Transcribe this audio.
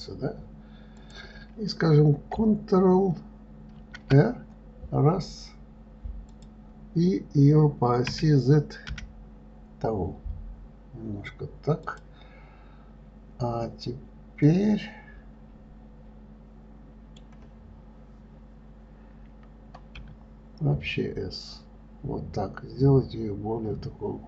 сюда. И скажем Ctrl-R. Раз. И ее по оси Z того. Немножко так. А теперь вообще S. Вот так. Сделать ее более такой